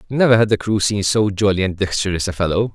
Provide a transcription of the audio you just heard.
Never had the crew seen so jolly and dexterous a fellow.